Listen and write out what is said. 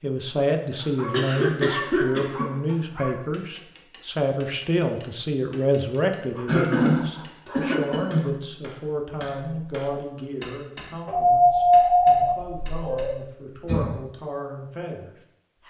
It was sad to see his name disappear from the newspapers. Sadder still to see it resurrected in the news, showing its aforetime gaudy gear of compliments and clothed on with rhetorical tar and feathers.